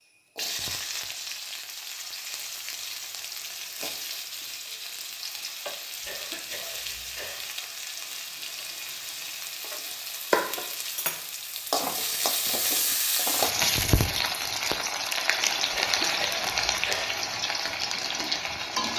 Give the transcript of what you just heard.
(no speech)